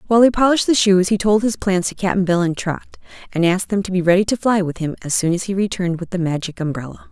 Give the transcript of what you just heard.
While he polished the shoes, he told his plans to Cap'n Bill and Trot, and asked them to be ready to fly with him as soon as he returned with the magic umbrella.